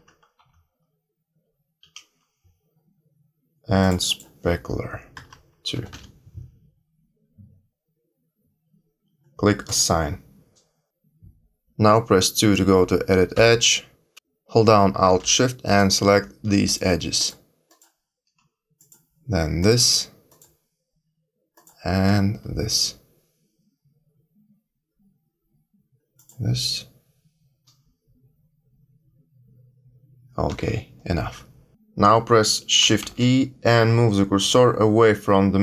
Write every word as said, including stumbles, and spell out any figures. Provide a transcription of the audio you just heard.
And specular two. Click Assign. Now press two to go to Edit Edge. Hold down Alt Shift and select these edges. Then this. And this. This. Okay, enough. Now press Shift E and move the cursor away from the